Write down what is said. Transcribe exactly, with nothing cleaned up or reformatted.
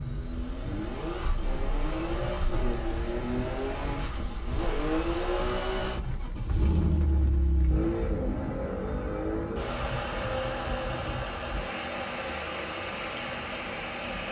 (no speech)